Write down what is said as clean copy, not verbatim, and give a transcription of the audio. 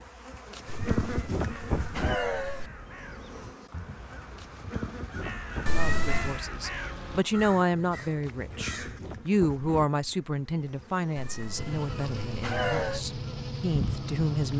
Love good horses. But you know I am not very rich. You, who are my superintendent of finances, know it better than anyone else. Heath, to whom his